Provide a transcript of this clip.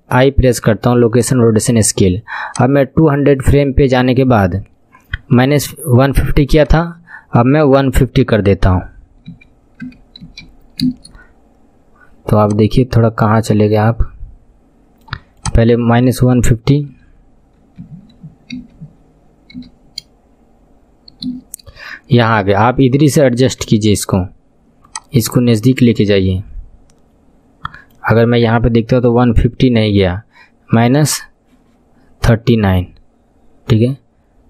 आई press करता हूँ location rotation scale. अब मैं 200 फ्रेम पे जाने के बाद मैंने 150 किया था, अब मैं 150 कर देता हूँ। तो आप देखिए थोड़ा कहाँ चले गए आप, पहले -150, यहाँ आ गया। आप इधर ही से एडजस्ट कीजिए, इसको नज़दीक लेके जाइए। अगर मैं यहाँ पे देखता हूँ तो 150 नहीं गया, -39, ठीक है।